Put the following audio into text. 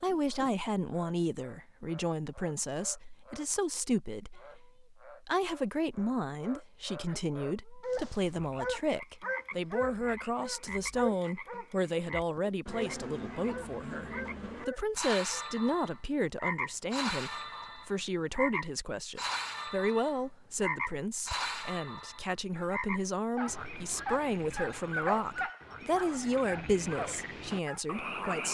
"I wish I hadn't one either," rejoined the princess. "It is so stupid. I have a great mind," she continued, "to play them all a trick." They bore her across to the stone, where they had already placed a little boat for her. The princess did not appear to understand him, for she retorted his question. "Very well," said the prince, and, catching her up in his arms, he sprang with her from the rock. "That is your business," she answered, quite